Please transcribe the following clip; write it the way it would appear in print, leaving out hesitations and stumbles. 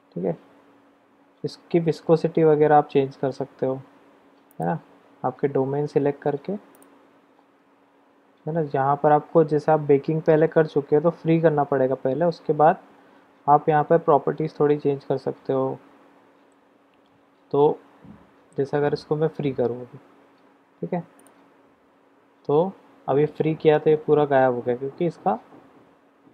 ठीक है। इसकी विस्कोसिटी वगैरह आप चेंज कर सकते हो, है ना, आपके डोमेन सिलेक्ट करके, है ना। यहाँ पर आपको जैसे आप बेकिंग पहले कर चुके हो तो फ्री करना पड़ेगा पहले, उसके बाद आप यहाँ पर प्रॉपर्टीज़ थोड़ी चेंज कर सकते हो। तो जैसे अगर इसको मैं फ्री करूँ अभी, ठीक है, तो अभी फ्री किया तो ये पूरा गायब हो गया क्योंकि इसका